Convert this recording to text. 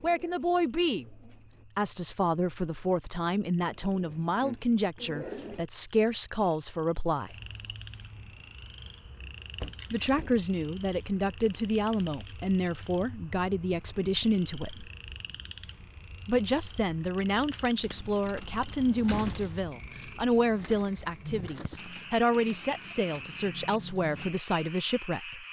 Where can the boy be?" asked his father for the 4th time in that tone of mild conjecture that scarce calls for reply. The trackers knew that it conducted to the Alamo, and therefore guided the expedition into it. But just then the renowned French explorer Captain Dumont d'Urville, unaware of Dillon's activities, had already set sail to search elsewhere for the site of the shipwreck.